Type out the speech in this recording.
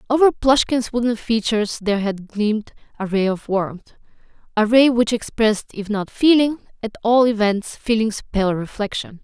Over Plushkin's wooden features there had gleamed a ray of warmth, a ray which expressed, if not feeling, at all events, feeling's pale reflection.